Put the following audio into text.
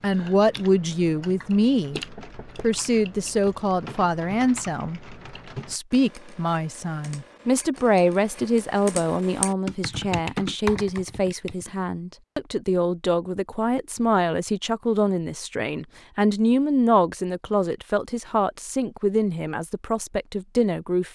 "And what would you with me?" pursued the so-called Father Anselm. "Speak, my son." Mr. Bray rested his elbow on the arm of his chair and shaded his face with his hand. Looked at the old dog with a quiet smile as he chuckled on in this strain, and Newman Noggs in the closet felt his heart sink within him as the prospect of dinner grew